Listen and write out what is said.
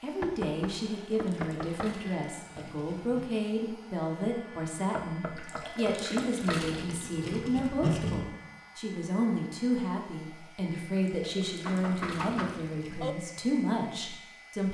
Every day she had given her a different dress, a gold brocade, velvet, or satin, yet she was neither conceited nor boastful. She was only too happy, and afraid that she should learn to love the fairy prince too much.